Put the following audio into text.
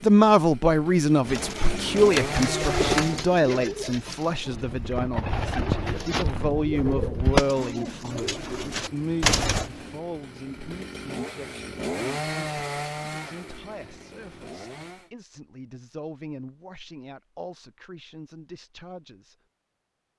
The marvel, by reason of its peculiar construction, dilates and flushes the vaginal passage with a volume of whirling fluid, which moves and folds and the entire surface, instantly dissolving and washing out all secretions and discharges.